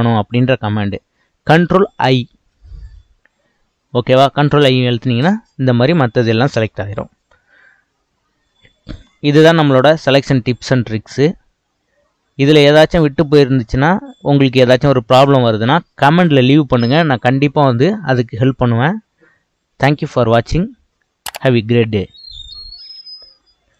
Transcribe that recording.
அப்படின்ற command Ctrl+I ஓகேவா Ctrl+I அழுத்தினீங்கன்னா இந்த மாதிரி மற்றதெல்லாம் செலக்ட் ஆகிரும் இதுதான் நம்மளோட செலெக்ஷன் டிப்ஸ் அண்ட் ட்ரிக்ஸு இதில் ஏதாச்சும் விட்டு போயிருந்துச்சுன்னா உங்களுக்கு ஏதாச்சும் ஒரு ப்ராப்ளம் வருதுன்னா கமெண்டில் லீவ் பண்ணுங்கள் நான் கண்டிப்பாக வந்து அதுக்கு ஹெல்ப் பண்ணுவேன் தேங்க்யூ ஃபார் வாட்சிங் ஹேவ் எ கிரேட் டே